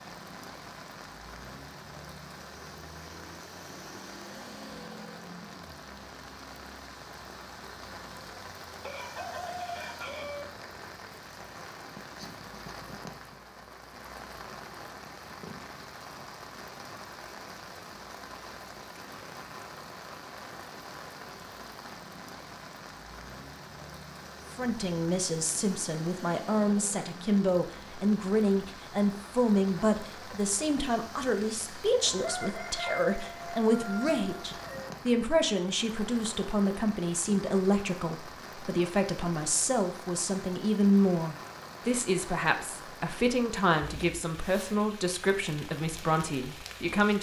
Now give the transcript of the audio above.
Confronting Mrs. Simpson with my arms set akimbo and grinning and foaming, but at the same time utterly speechless with terror and with rage. The impression she produced upon the company seemed electrical, but the effect upon myself was something even more. This is perhaps a fitting time to give some personal description of Miss Bronte. You come in